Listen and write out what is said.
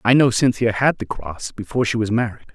I know Cynthia had the cross before she was married.